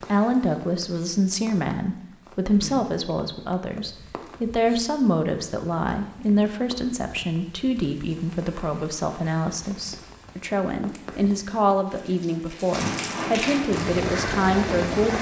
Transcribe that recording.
Alan Douglas was a sincere man, with himself as well as with others, yet there are some motives that lie, in their first inception, too deep even for the probe of self-analysis. Trewin, in his call of the evening before, had hinted that it was time for a good